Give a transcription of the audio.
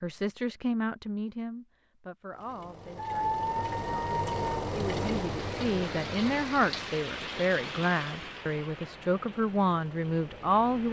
Her sisters came out to meet him, but for all they tried to it was easy to see that in their hearts they were very glad. With a stroke of her wand removed all who